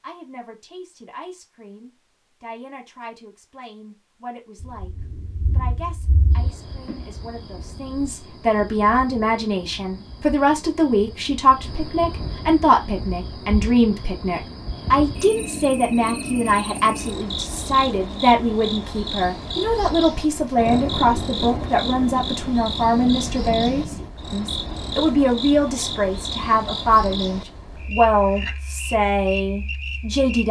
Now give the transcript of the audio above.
I have never tasted ice cream." Diana tried to explain what it was like, but I guess ice cream is one of those things that are beyond imagination. For the rest of the week, she talked picnic and thought picnic and dreamed picnic. I didn't say that Matthew and I had absolutely decided that we wouldn't keep her. You know that little piece of land across the brook that runs up between our farm and Mr. Barry's? It would be a real disgrace to have a father named, well, say, J.D.